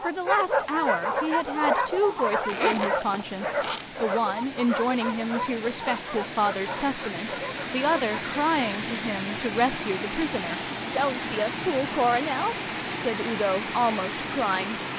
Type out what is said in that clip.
For the last hour he had had two voices in his conscience, the one enjoining him to respect his father's testament, the other crying to him to rescue the prisoner. "Don't be a fool, Coronel," said Ugo, almost crying.